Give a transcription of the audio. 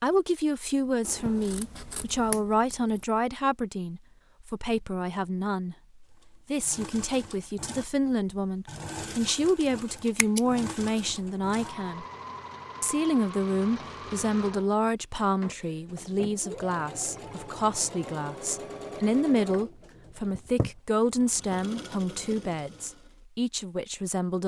I will give you a few words from me, which I will write on a dried haberdine, for paper I have none. This you can take with you to the Finland woman, and she will be able to give you more information than I can. The ceiling of the room resembled a large palm tree with leaves of glass, of costly glass, and in the middle, from a thick golden stem, hung 2 beds, each of which resembled